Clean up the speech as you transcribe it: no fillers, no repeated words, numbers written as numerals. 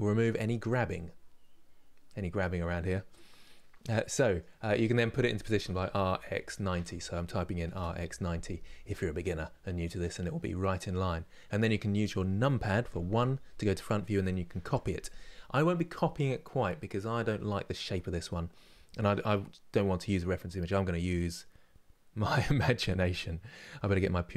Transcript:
We'll remove any grabbing around here. So you can then put it into position by RX90. So I'm typing in RX90 if you're a beginner and new to this, and it will be right in line. And then you can use your numpad for 1 to go to front view, and then you can copy it. I won't be copying it quite because I don't like the shape of this one, and I don't want to use a reference image. I'm going to use my imagination. I better get my